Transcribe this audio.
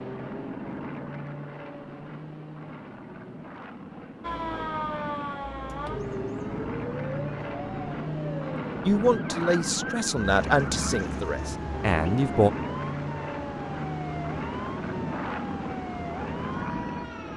You want to lay stress on that and to sink the rest. And you've bought...